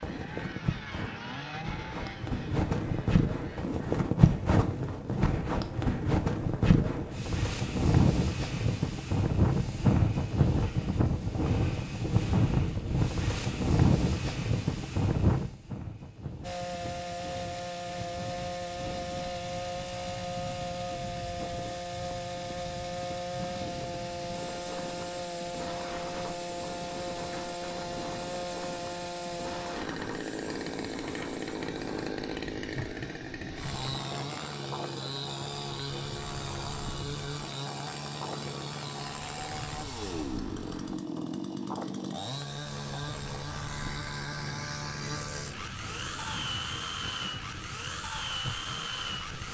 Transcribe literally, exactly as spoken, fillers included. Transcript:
(no speech)